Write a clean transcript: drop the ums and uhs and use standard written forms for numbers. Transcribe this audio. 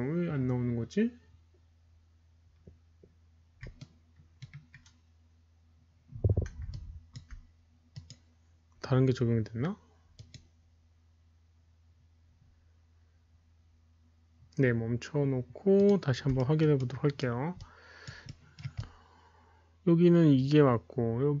왜 안 나오는 거지? 다른 게 적용됐나? 네, 멈춰놓고 다시 한번 확인해 보도록 할게요. 여기는 이게 맞고